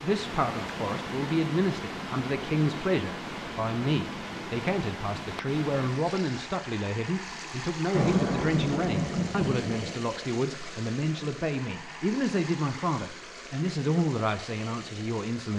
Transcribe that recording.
This part of the forest will be administered under the King's pleasure by me. They cantered past the tree wherein Robin and Stuteley lay hidden, and took no heed of the drenching rain. I will administer Locksley Woods, and the men shall obey me, even as they did my father. And this is all that I say in answer to your insolent